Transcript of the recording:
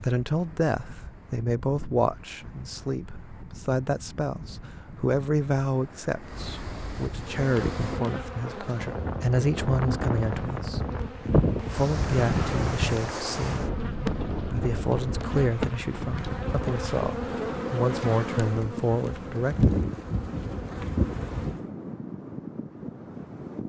that until death they may both watch and sleep beside that spouse who every vow accepts, which charity conformeth to his pleasure. And as each one was coming unto us, full of beatitude in the shade of the sea, by the effulgence clear that issued from it, nothing saw, and once more turned them forward directly